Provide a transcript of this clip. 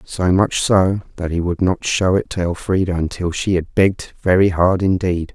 so much so that he would not show it to Elfrida until she had begged very hard indeed.